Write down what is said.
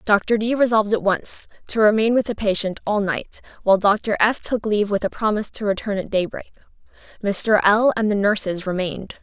Dr. D resolved at once to remain with the patient all night, while Dr. F took leave with a promise to return at daybreak. Mr. L and the nurses remained.